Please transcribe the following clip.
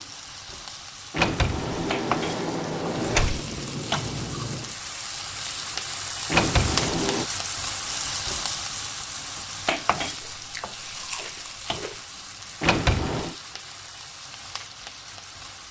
(no speech)